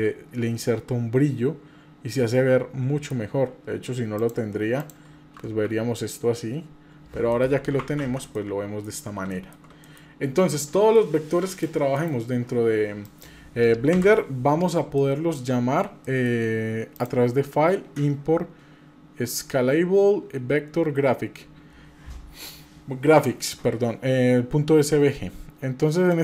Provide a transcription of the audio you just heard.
le inserto un brillo y se hace ver mucho mejor. De hecho, si no lo tendría, pues veríamos esto así, pero ahora ya que lo tenemos, pues lo vemos de esta manera. Entonces todos los vectores que trabajemos dentro de Blender vamos a poderlos llamar a través de File, Import, Scalable Vector Graphics, perdón, .svg. Entonces en